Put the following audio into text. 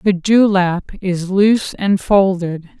The dewlap is loose and folded.